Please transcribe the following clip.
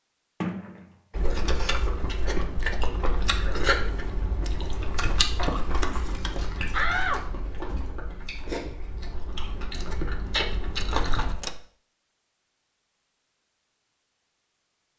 (no speech)